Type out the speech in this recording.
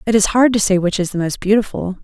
It is hard to say which is the most beautiful,